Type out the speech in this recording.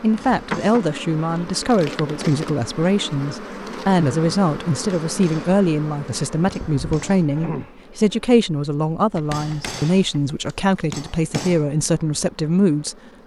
In fact, the elder Schumann discouraged Robert's musical aspirations, and as a result, instead of receiving early in life a systematic musical training, his education was along other lines, donations which are calculated to place the hearer in certain receptive moods,